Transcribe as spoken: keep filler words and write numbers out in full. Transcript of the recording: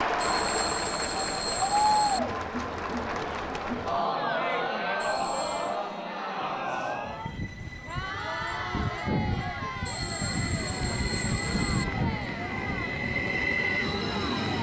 (no speech)